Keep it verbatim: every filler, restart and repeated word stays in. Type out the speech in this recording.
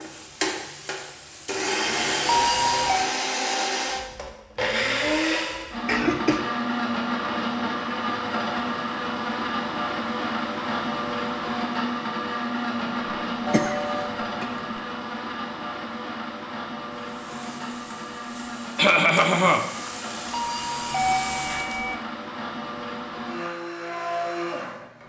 (no speech)